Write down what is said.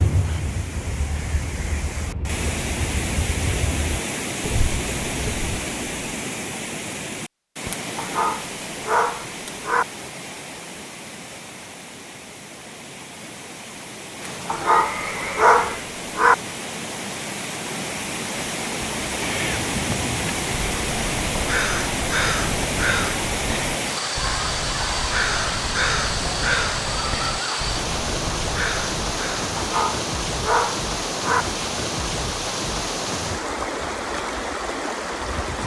(no speech)